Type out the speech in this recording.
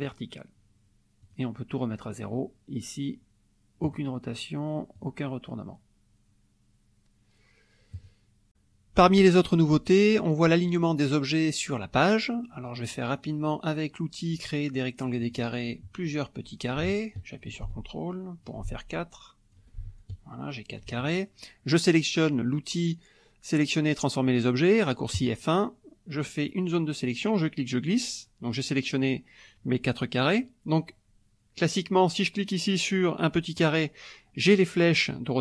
verticale. Et on peut tout remettre à 0. Ici, aucune rotation, aucun retournement. Parmi les autres nouveautés, on voit l'alignement des objets sur la page. Alors je vais faire rapidement avec l'outil créer des rectangles et des carrés, plusieurs petits carrés. J'appuie sur CTRL pour en faire 4. Voilà, j'ai 4 carrés. Je sélectionne l'outil sélectionner, transformer les objets, raccourci F1. Je fais une zone de sélection, je clique, je glisse. Donc j'ai sélectionné mes 4 carrés. Donc classiquement, si je clique ici sur un petit carré, j'ai les flèches de